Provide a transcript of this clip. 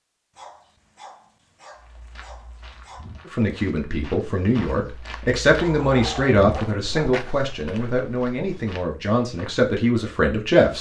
From the Cuban people from New York, accepting the money straight off without a single question and without knowing anything more of Johnson except that he was a friend of Jeff's.